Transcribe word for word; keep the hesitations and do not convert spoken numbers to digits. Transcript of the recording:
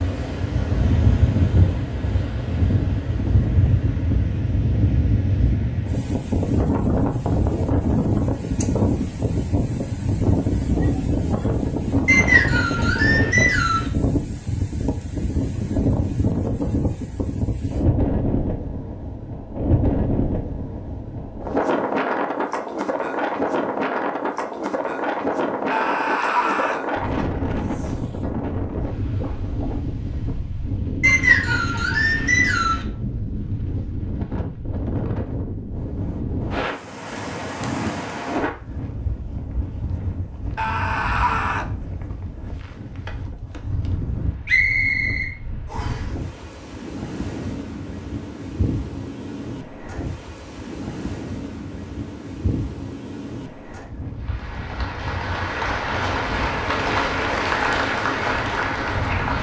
(no speech)